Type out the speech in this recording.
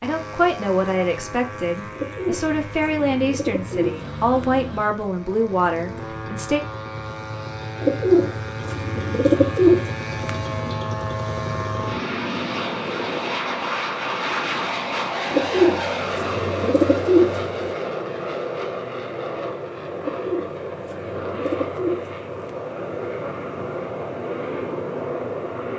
I don't quite know what I had expected. A sort of fairyland eastern city, all white marble and blue water, and